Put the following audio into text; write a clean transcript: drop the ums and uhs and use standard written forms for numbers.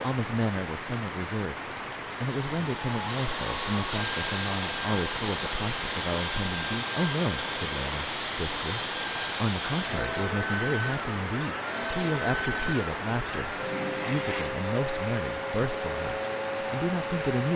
Alma's manner was somewhat reserved, and it was rendered somewhat more so from the fact that her mind was always full of the prospect of our impending being. "Oh, no," said Lena, briskly. "On the contrary, it would make me very happy indeed." Peal after peal of laughter, musical and most merry, burst from her. "And do not think it amusing.